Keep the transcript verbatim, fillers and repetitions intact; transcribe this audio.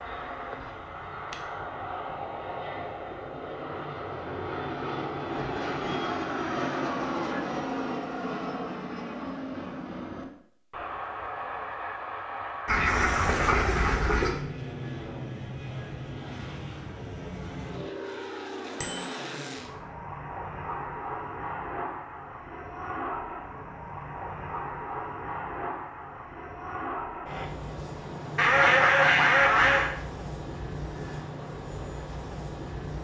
(no speech)